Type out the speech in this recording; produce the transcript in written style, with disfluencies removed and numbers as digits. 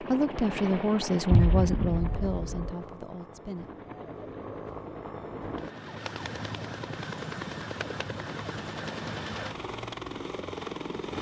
I looked after the horses when I wasn't rolling pills on top of the old spinet.